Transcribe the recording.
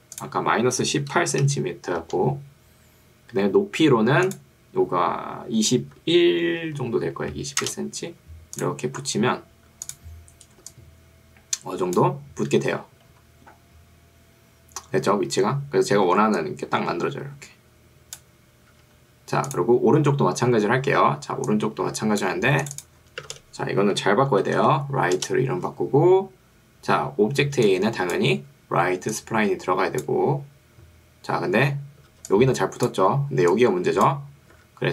아까 마이너스 18cm였고 그 다음에 높이로는 요가 21 정도 될 거예요. 21cm 이렇게 붙이면 어느 정도 붙게 돼요. 됐죠? 위치가? 그래서 제가 원하는 이렇게 딱 만들어져요. 이렇게. 자, 그리고 오른쪽도 마찬가지로 할게요. 자, 오른쪽도 마찬가지로 하는데 자, 이거는 잘 바꿔야 돼요. right를 이름 바꾸고 자, 오브젝트 A에는 당연히 right spline이 들어가야 되고 자, 근데 여기는 잘 붙었죠? 근데 여기가 문제죠?